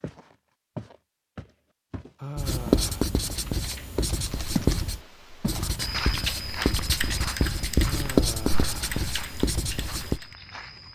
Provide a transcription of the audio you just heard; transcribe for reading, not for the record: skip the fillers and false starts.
(no speech)